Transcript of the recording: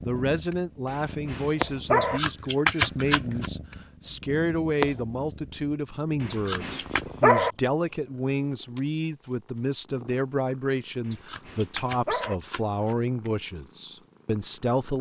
The resonant, laughing voices of these gorgeous maidens scared away the multitude of hummingbirds, whose delicate wings wreathed with the mist of their vibration the tops of flowering bushes. And stealthily